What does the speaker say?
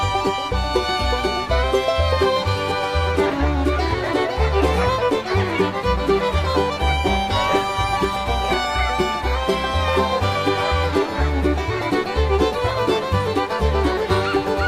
(no speech)